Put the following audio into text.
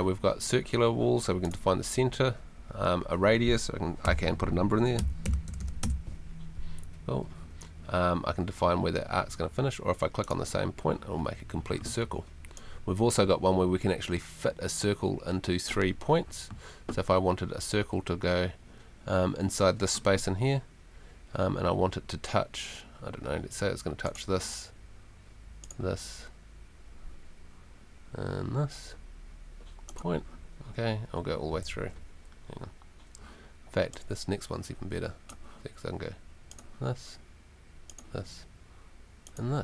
we've got circular walls, so we can define the center, a radius, so I can put a number in there. Cool. I can define where the arc's going to finish, or if I click on the same point, it will make a complete circle. We've also got one where we can actually fit a circle into 3 points. So if I wanted a circle to go inside this space in here, and I want it to touch, I don't know, let's say it's going to touch this, this, and this point. Okay, I'll go all the way through. Hang on. In fact, this next one's even better, because I can go this, this, and this.